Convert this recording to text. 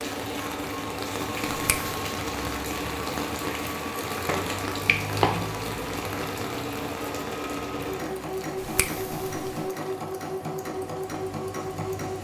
(no speech)